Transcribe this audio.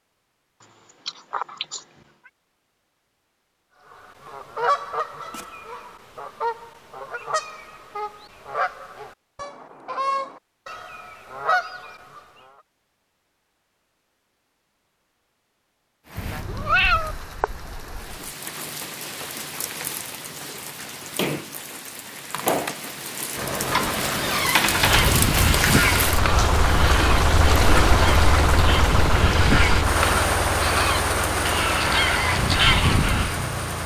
(no speech)